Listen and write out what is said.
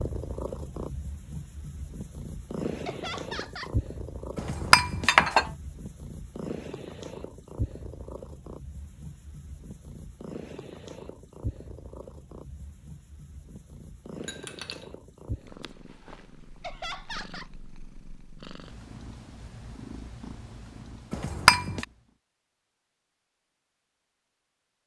(no speech)